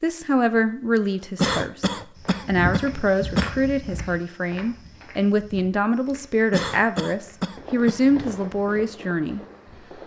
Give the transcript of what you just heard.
This, however, relieved his thirst. An hour's repose recruited his hardy frame, and with the indomitable spirit of avarice, he resumed his laborious journey.